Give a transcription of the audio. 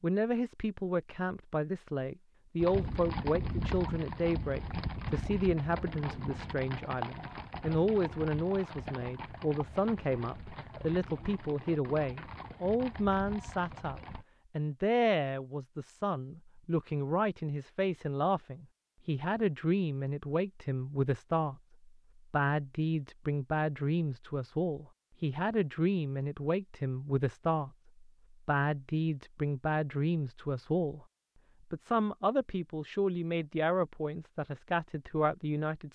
Whenever his people were camped by this lake, the old folk waked the children at daybreak to see the inhabitants of this strange island, and always when a noise was made, or the sun came up, the little people hid away. Old Man sat up, and there was the sun, looking right in his face and laughing. He had a dream, and it waked him with a start. Bad deeds bring bad dreams to us all. He had a dream, and it waked him with a start. Bad deeds bring bad dreams to us all. But some other people surely made the arrow points that are scattered throughout the United